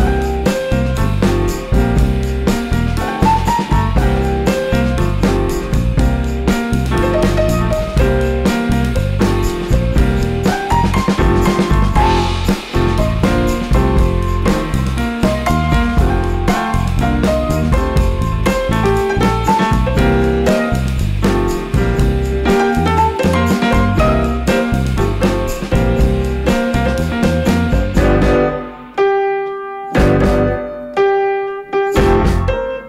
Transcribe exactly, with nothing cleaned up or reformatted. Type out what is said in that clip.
(no speech)